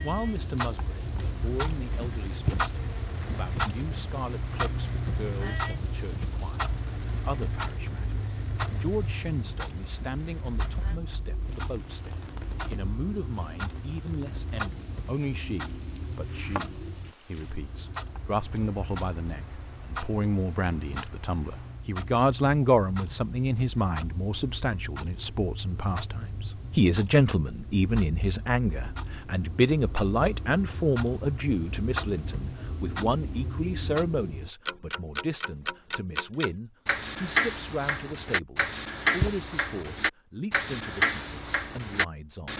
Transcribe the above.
While Mr. Musbury, boring the elderly spinster about new scarlet cloaks for the girls of the church choir and other parish matters, George Shenstone is standing on the topmost step of the boat stair, in a mood of mind even less enviable. "Only she, but she," he repeats, grasping the bottle by the neck and pouring more brandy into the tumbler. He regards Llangorren with something in his mind more substantial than its sports and pastimes. He is a gentleman even in his anger, and bidding a polite and formal adieu to Miss Linton, with one equally ceremonious but more distant to Miss Wynne, he slips round to the stables, orders his horse, leaps into the saddle, and rides on.